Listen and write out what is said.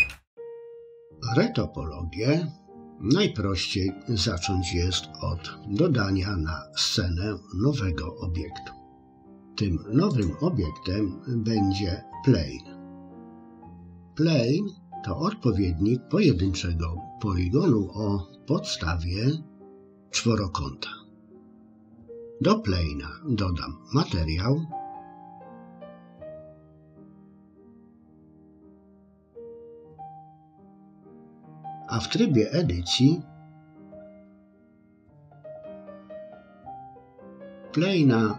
Retopologię najprościej zacząć jest od dodania na scenę nowego obiektu. Tym nowym obiektem będzie plane. Plane to odpowiednik pojedynczego poligonu o podstawie czworokąta. Do plane'a dodam materiał, a w trybie edycji plane'a